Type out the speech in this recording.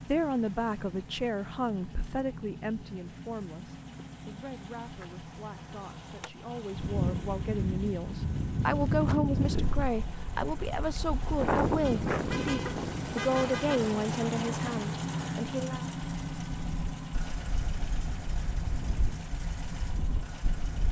There on the back of a chair hung, pathetically empty and formless, the red wrapper with black dots that she always wore while getting the meals. "I will go home with Mr. Gray. I will be ever so good, I will. The gold again went under his hand, and he laughed.